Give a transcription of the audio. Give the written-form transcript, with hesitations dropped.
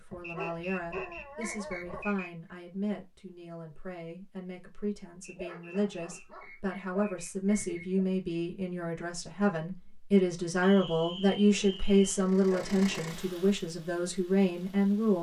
for La Valliere, this is very fine, I admit, to kneel and pray, and make a pretense of being religious, but however submissive you may be in your address to heaven, it is desirable that you should pay some little attention to the wishes of those who reign and rule